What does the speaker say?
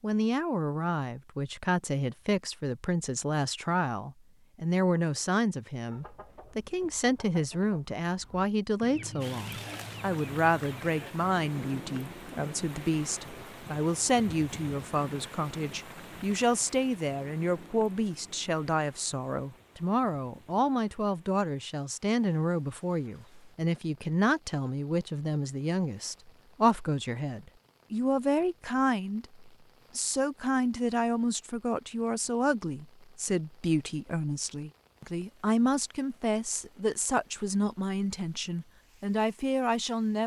When the hour arrived which Katse had fixed for the prince's last trial, and there were no signs of him, the king sent to his room to ask why he delayed so long. "I would rather break mine, Beauty," answered the beast. "I will send you to your father's cottage. You shall stay there, and your poor beast shall die of sorrow. Tomorrow all my 12 daughters shall stand in a row before you, and if you cannot tell me which of them is the youngest, off goes your head." "You are very kind, so kind that I almost forgot you are so ugly," said Beauty earnestly. "I must confess that such was not my intention, and I fear I shall never